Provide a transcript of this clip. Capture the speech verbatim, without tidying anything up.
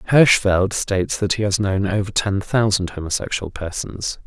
Hirschfeld states that he has known over ten thousand homosexual persons.